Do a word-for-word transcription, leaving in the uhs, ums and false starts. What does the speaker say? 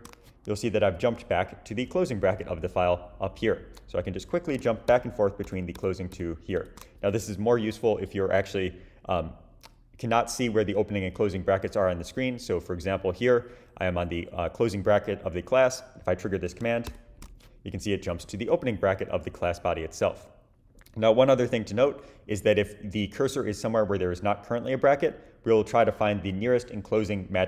you'll see that I've jumped back to the closing bracket of the file up here. So I can just quickly jump back and forth between the closing two here. Now this is more useful if you're actually um, cannot see where the opening and closing brackets are on the screen. So for example, here I am on the uh, closing bracket of the class. If I trigger this command, you can see it jumps to the opening bracket of the class body itself. Now, one other thing to note is that if the cursor is somewhere where there is not currently a bracket, we'll try to find the nearest enclosing match